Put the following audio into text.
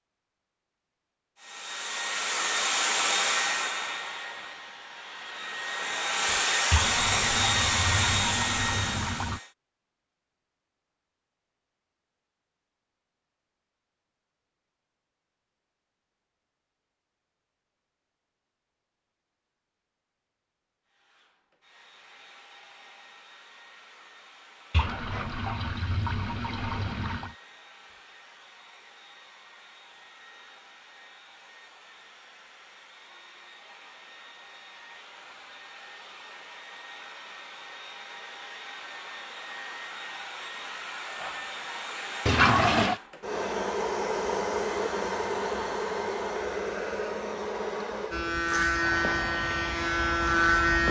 (no speech)